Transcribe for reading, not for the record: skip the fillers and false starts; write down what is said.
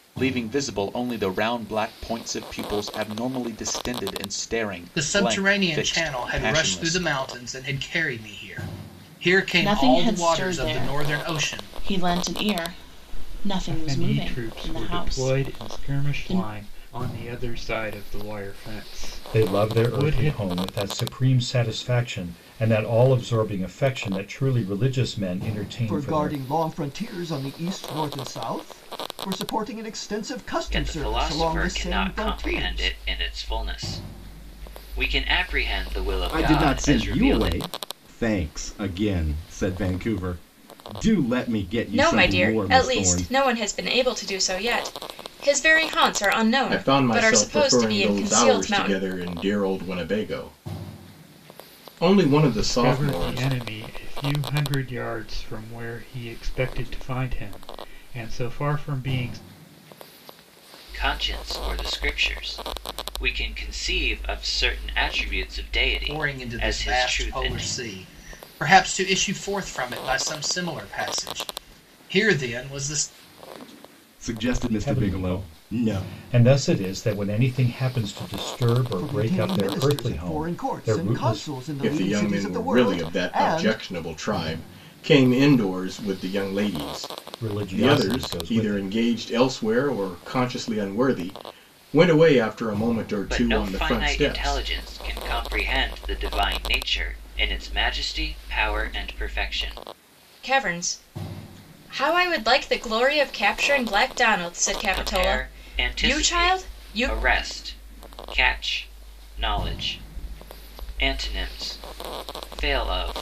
leaving visible only the round black points of pupils abnormally distended and staring. The subterranean channel had rushed through the mountains and had carried me here. Here came all the waters of the northern ocean. He lent an ear. Nothing was moving in the house. Deployed in skirmish line on the other side of the wire fence. They loved their earthly home with that supreme satisfaction and that all-absorbing affection that truly religious men entertain for guarding long frontiers on the east, north, and south, for supporting an extensive customs service along the same cannot comprehend it in its fullness. We can apprehend the will of God. I did not send you away. Thanks again, said Vancouver. Do let me get you something more, Miss Thorne. No, my dear. At least, no one has been able to do so yet. His very haunts are unknown, but are supposed to be in concealed mountains together in dear old Winnebago. Only one of the sophomores. The enemy a few hundred yards from where he expected to find him, and so far from being conscience or the scriptures, we can conceive of certain attributes of deity pouring into this vast polar sea, perhaps to issue forth from it by some similar passage. Here, then, was this suggested Mr. Bigelow. No. And thus it is that when anything happens to disturb or break up their earthly home, their rootless... If the young men were really of that objectionable tribe, came indoors with the young ladies. The others, either engaged elsewhere or consciously unworthy, went away after a moment or two on the front steps. But no finite intelligence can comprehend the divine nature in its majesty, power, and perfection. Caverns. How I would like the glory of capturing Black Donald, said Capitola. You, child? You... Arrest. Catch. Knowledge. Antonyms. Fail of.